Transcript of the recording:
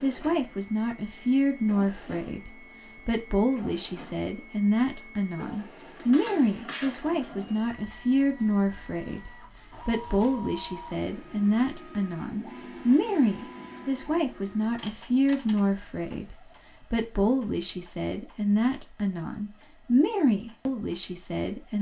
This wife was not afeard nor afraid, But boldely she said, and that anon. Marry! This wife was not afeard nor afraid, But boldly she said, and that anon. Marry! This wife was not afeard nor afraid, But boldly she said, and that anon. Marry! Boldly she said, and